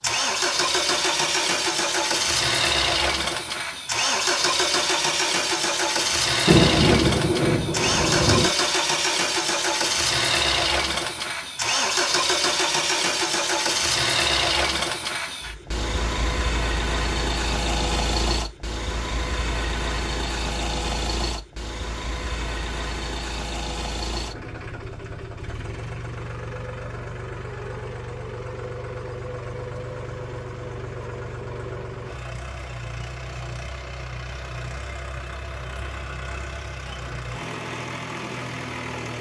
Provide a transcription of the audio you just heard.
(no speech)